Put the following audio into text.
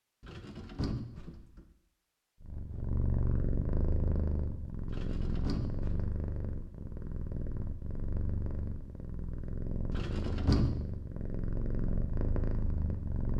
(no speech)